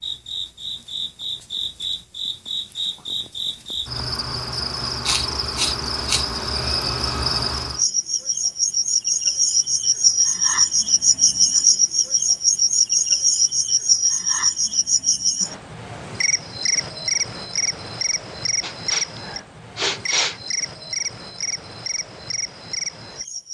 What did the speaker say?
(no speech)